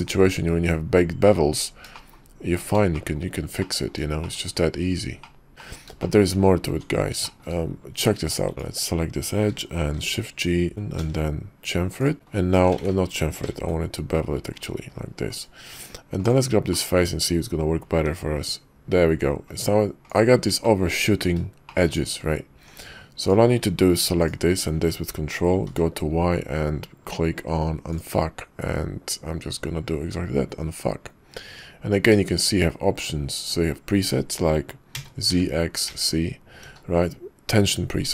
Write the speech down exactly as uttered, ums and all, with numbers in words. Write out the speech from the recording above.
situation when you have baked bevels, you're fine. You can you can fix it. You know, it's just that easy. But there's more to it, guys. Um, check this out. Let's select this edge and Shift G and, and then chamfer it. And now, uh, not chamfer it. I wanted to bevel it actually, like this. And then let's grab this face and see if it's gonna work better for us. There we go. So I got these overshooting edges, right? So all I need to do is select this and this with Control, go to Y and click on Unfuck. And I'm just gonna do exactly that, Unfuck. And again, you can see you have options. So you have presets like Z X C, right? Tension preset.